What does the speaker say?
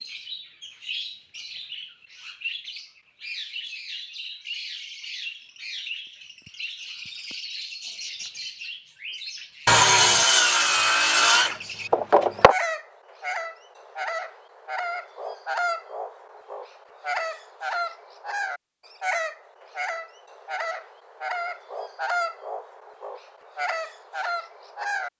(no speech)